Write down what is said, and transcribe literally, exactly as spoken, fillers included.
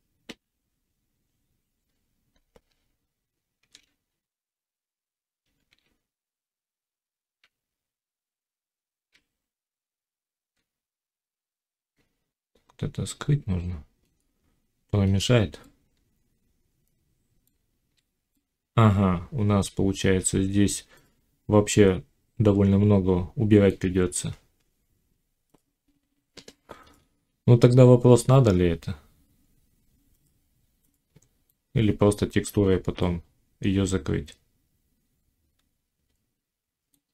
Это скрыть можно. Что мешает? Ага, у нас получается здесь вообще довольно много убирать придется. Ну тогда вопрос, надо ли это? Или просто текстурой потом ее закрыть?